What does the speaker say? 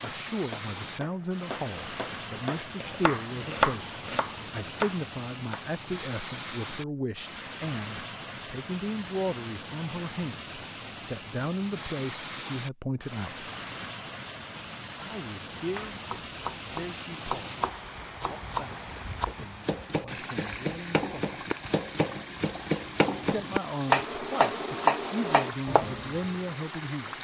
Assured by the sounds in the hall that Mr. Steele was approaching, I signified my acquiescence with her wishes, and, taking the embroidery from her hands, sat down in the place she had pointed out. "I was here." Here she paused, walked back, and seemed like some dwelling thought at peace, sent my arms twice to feel either of them with lend me a helping hand.